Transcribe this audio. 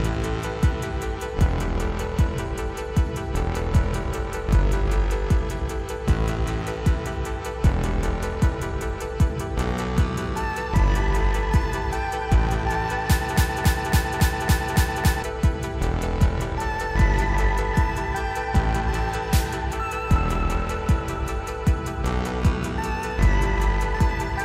(no speech)